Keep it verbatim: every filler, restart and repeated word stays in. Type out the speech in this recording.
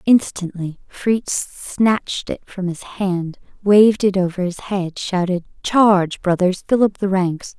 Instantly, Fritz snatched it from his hand, waved it over his head, shouted, "Charge, brothers, fill up the ranks!"